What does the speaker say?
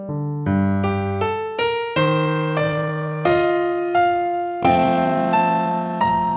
(no speech)